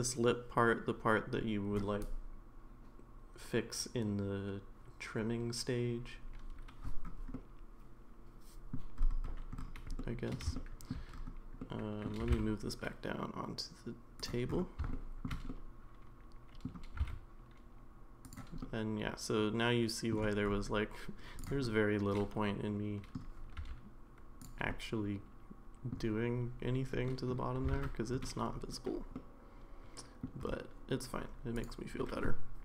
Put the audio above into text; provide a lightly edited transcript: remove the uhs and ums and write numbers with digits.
this lip part the part that you would like fix in the trimming stage, I guess. Let me move this back down onto the table. And yeah, so now you see why there was like, there's very little point in me actually doing anything to the bottom there, because it's not visible. But it's fine, it makes me feel better.